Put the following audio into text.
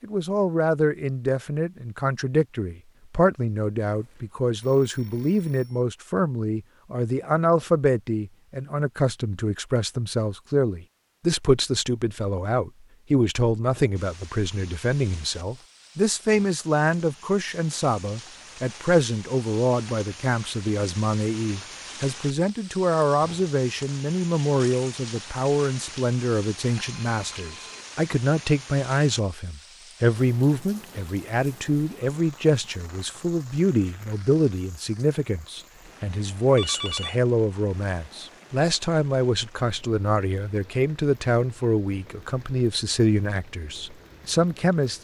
It was all rather indefinite and contradictory, partly, no doubt, because those who believe in it most firmly are the analphabeti and unaccustomed to express themselves clearly. This puts the stupid fellow out. He was told nothing about the prisoner defending himself. This famous land of Kush and Saba, at present overawed by the camps of the Osmanei, has presented to our observation many memorials of the power and splendor of its ancient masters. I could not take my eyes off him. Every movement, every attitude, every gesture was full of beauty, nobility, and significance, and his voice was a halo of romance. Last time I was at Castellinaria, there came to the town for a week a company of Sicilian actors. Some chemists